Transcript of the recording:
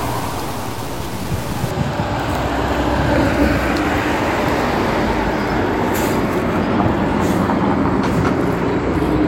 (no speech)